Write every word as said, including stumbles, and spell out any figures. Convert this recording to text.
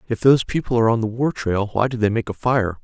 If those people are on the war trail, why did they make a fire?